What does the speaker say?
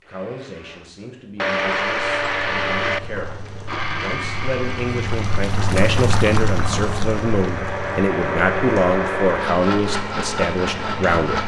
Colonization seems to be indigenous and character. Once let an Englishman plant his national standard on the surface of the moon, and it would not be long before a colony was established round it.